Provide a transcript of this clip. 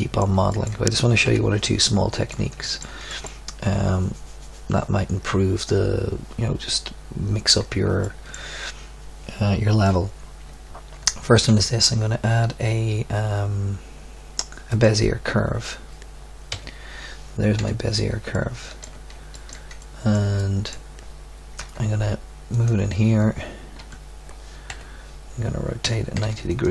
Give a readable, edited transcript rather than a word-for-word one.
keep on modeling. I just want to show you one or two small techniques that might improve the, just mix up your level. First one is this. I'm going to add a Bezier curve. There's my Bezier curve, and I'm going to move it in here. I'm going to rotate it 90 degrees.